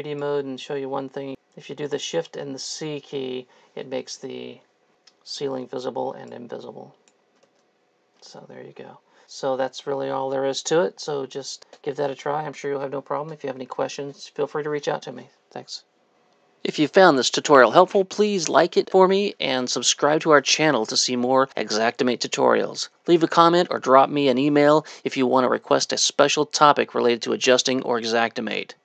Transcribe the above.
mode and show you one thing. If you do the Shift and the C key, it makes the ceiling visible and invisible. So there you go. So that's really all there is to it. So just give that a try. I'm sure you'll have no problem. If you have any questions, feel free to reach out to me. Thanks. If you found this tutorial helpful, please like it for me and subscribe to our channel to see more Xactimate tutorials. Leave a comment or drop me an email if you want to request a special topic related to adjusting or Xactimate.